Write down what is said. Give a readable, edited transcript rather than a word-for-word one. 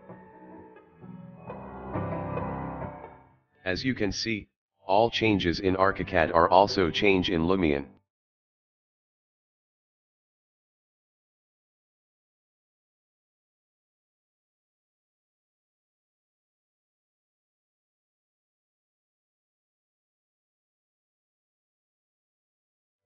As you can see, all changes in ArchiCAD are also change in Lumion.